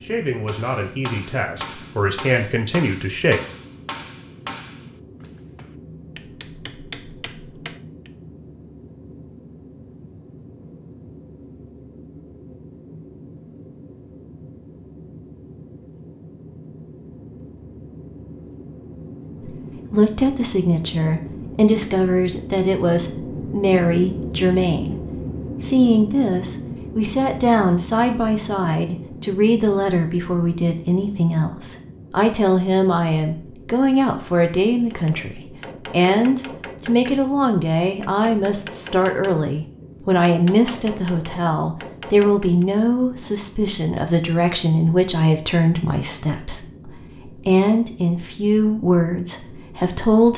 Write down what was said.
Shaving was not an easy task, for his hand continued to shake. Looked at the signature and discovered that it was Mary Germain. Seeing this, we sat down side by side to read the letter before we did anything else. I tell him I am going out for a day in the country, and to make it a long day, I must start early. When I am missed at the hotel, there will be no suspicion of the direction in which I have turned my steps, and in few words have told